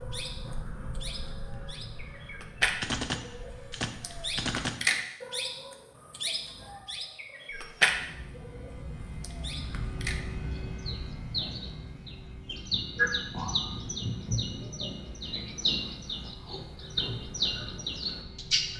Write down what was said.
(no speech)